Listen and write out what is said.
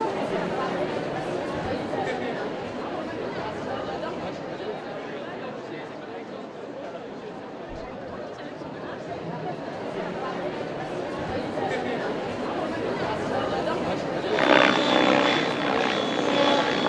(no speech)